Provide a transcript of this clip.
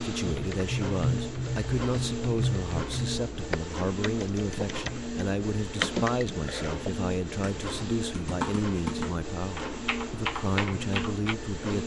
Situated as she was, I could not suppose her heart susceptible of harboring a new affection, and I would have despised myself if I had tried to seduce her by any means in my power. Of a crime which I believed would be a